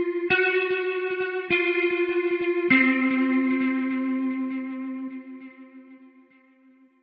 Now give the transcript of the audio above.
(no speech)